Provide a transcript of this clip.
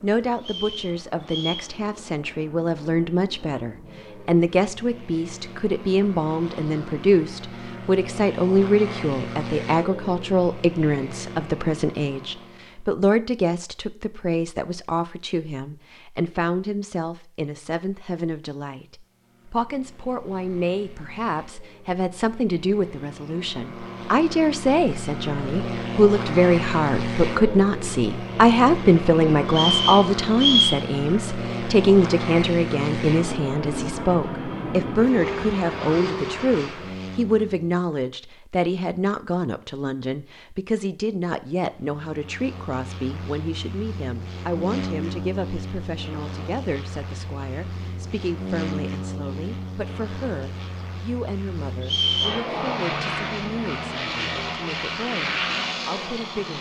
No doubt the butchers of the next half-century will have learned much better, and the Guestwick beast, could it be embalmed and then produced, would excite only ridicule at the agricultural ignorance of the present age. But Lord de Guest took the praise that was offered to him, and found himself in a seventh heaven of delight. Pawkins's port wine may, perhaps, have had something to do with the resolution. "I dare say," said Johnny, who looked very hard, but could not see. "I have been filling my glass all the time," said Ames, taking the decanter again in his hand as he spoke. If Bernard could have owned the truth, he would have acknowledged that he had not gone up to London, because he did not yet know how to treat Crosbie when he should meet him. "I want him to give up his profession altogether," said the squire, speaking firmly and slowly. "But for her, you and her mother, we look forward to seeing married someday, to make it right. I'll put a bigger